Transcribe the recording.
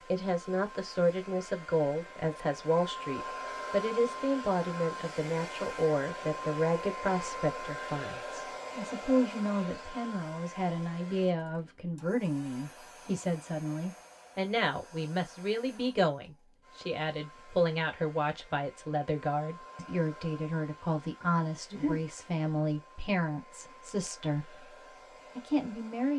It has not the sordidness of gold, as has Wall Street, but it is the embodiment of the natural ore that the ragged prospector finds. I suppose you know that Penrose had an idea of converting me, he said suddenly. And now we must really be going, she added, pulling out her watch by its leather guard. It irritated her to call the honest Brace family parents, sister. I can't be married